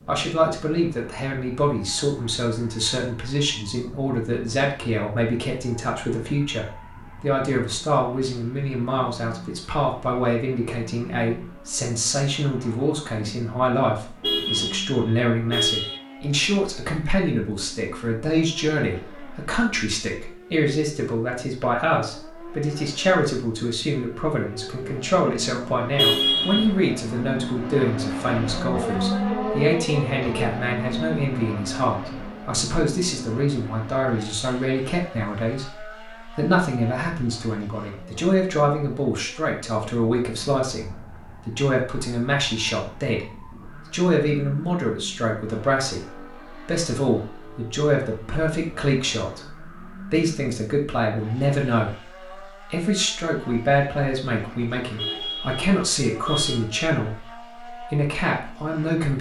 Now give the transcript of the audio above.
I should like to believe that the heavenly bodies sort themselves into certain positions in order that Zadkiel may be kept in touch with the future. The idea of a star whizzing 1,000,000 miles out of its path by way of indicating a sensational divorce case in high life is extraordinarily massive. In short, a companionable stick for a day's journey, a country stick. Irresistible, that is, by us, but it is charitable to assume that Providence can control itself by now. When he reads of the notable doings of famous golfers, the 18 handicapped man has no envy in his heart. I suppose this is the reason why diaries are so rarely kept nowadays, that nothing ever happens to anybody. The joy of driving a ball straight after a week of slicing, the joy of putting a mashie shot dead, the joy of even a moderate stroke with a brassy, best of all, the joy of the perfect cleek shot. These things the good player will never know. Every stroke we bad players make, we make it. I cannot see it crossing the channel. In a cap, I am no